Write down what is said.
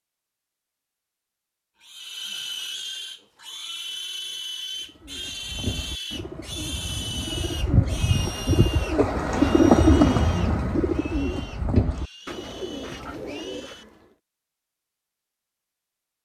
(no speech)